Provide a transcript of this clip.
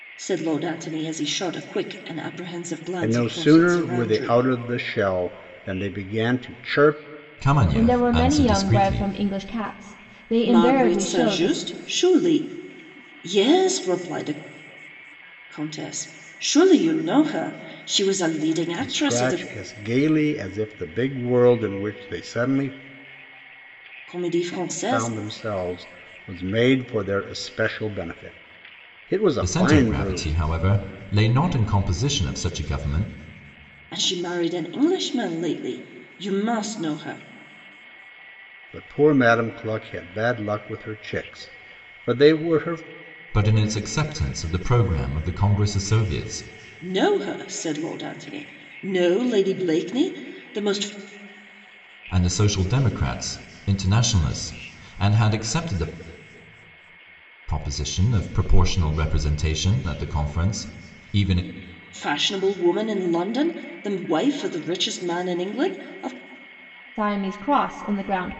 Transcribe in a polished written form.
said Lord-Antony as he shot a quick and apprehensive glance. And no sooner were they out of the shell than they began to chirp. Come on, and there were many young bred from English cats. They invariably showed. Saint-Just, surely. Yes, replied the Countess. Surely you know her. She was a leading actress. As gaily as if the big world in which they suddenly found themselves was made for their especial benefit. It was a fine move. The centre of gravity, however, lay not in composition of such a government. And she married an Englishman lately. You must know her. But poor Madame Cluck had bad luck with her chicks, but they were her. But in its acceptance of the programme of the Congress of Soviets. Know her, said Lord-Antony. No, Lady Blakeney, the most. And the Social Democrats, Internationalists, and had accepted the proposition of proportional representation at the conference, even. Fashionable woman in London, the wife of the richest man in England, of Siamese cross in the ground.